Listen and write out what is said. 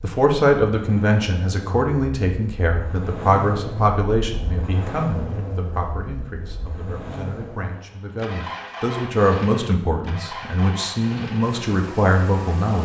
The foresight of the Convention has accordingly taken care that the progress of population may be accompanied with the proper increase of the representative branch of the government. Those which are of most importance, and which seem most to require local knowledge,